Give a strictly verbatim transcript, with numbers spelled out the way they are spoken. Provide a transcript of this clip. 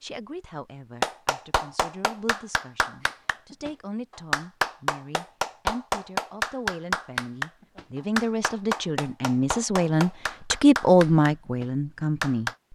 She agreed, however, after considerable discussion, to take only Tom, Mary, and Peter of the Whalen family, leaving the rest of the children and Missus Whalen to keep old Mike Whalen company.